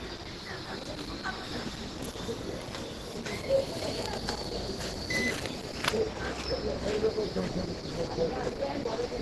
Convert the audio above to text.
(no speech)